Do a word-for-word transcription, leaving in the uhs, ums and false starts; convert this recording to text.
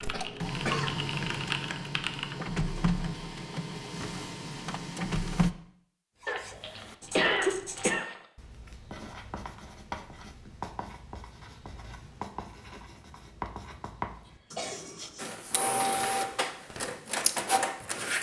(no speech)